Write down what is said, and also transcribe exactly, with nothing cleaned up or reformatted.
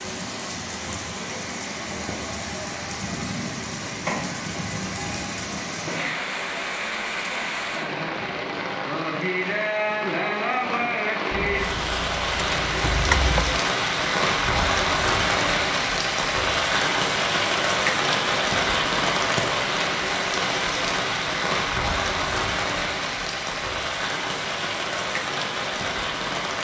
(no speech)